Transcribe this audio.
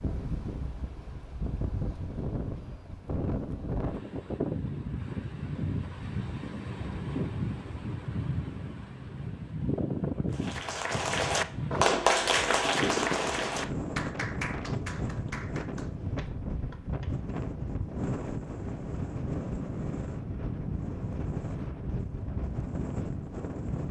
(no speech)